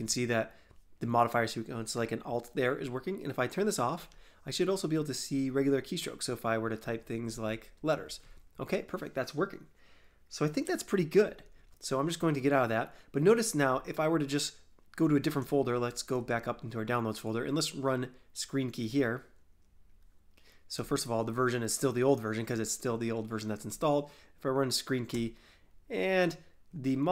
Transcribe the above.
can see that the modifier sequence like an alt there is working. And if I turn this off, I should also be able to see regular keystrokes. So if I were to type things like letters, okay, perfect, that's working. So I think that's pretty good. So I'm just going to get out of that. But notice now, if I were to just go to a different folder, let's go back up into our downloads folder and let's run screen key here. So first of all, the version is still the old version because it's still the old version that's installed. If I run screen key and the